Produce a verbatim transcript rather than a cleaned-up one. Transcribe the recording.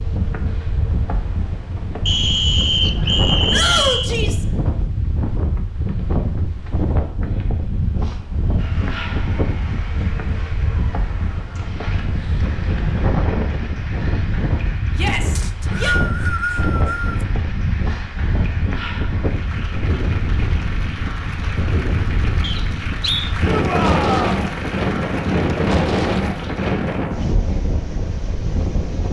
Oh, jeez! Yes! Yep!